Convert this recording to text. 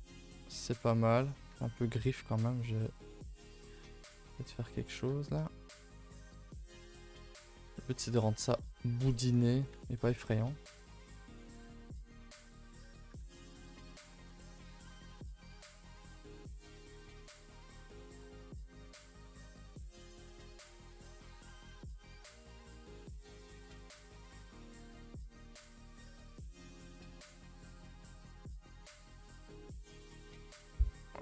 C'est pas mal. Un peu griffe quand même. Je vais peut-être faire quelque chose là. Le but c'est de rendre ça boudiné et pas effrayant.